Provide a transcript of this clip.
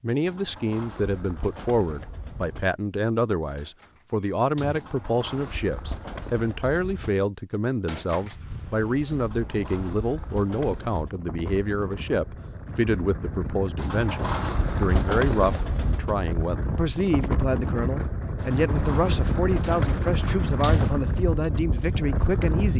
Many of the schemes that have been put forward, by patent and otherwise, for the automatic propulsion of ships have entirely failed to commend themselves by reason of their taking little or no account of the behavior of a ship fitted with the proposed inventions during very rough and trying weather. "Perceive," replied the colonel, "and yet with the rush of 40,000 fresh troops of ours upon the field I deemed victory quick and easy.